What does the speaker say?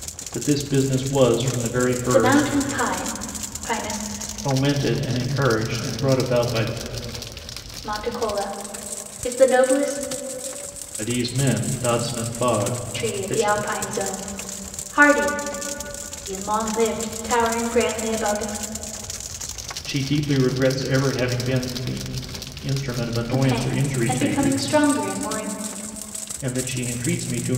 that this business was, from the very first, the mountain tide, Primus, fomented and encouraged and brought about by Monticola, is the noblest by these men, Dodsmith Bog, tree of the Alpine zone, hardy, and long-lived, towering grandly above him. She deeply regrets ever having been the instrument of annoyance or injury to me, and becoming stronger and more, and that she entreats me to